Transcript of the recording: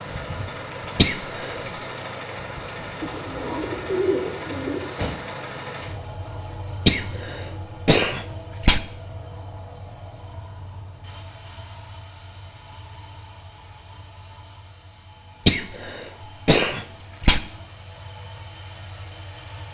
(no speech)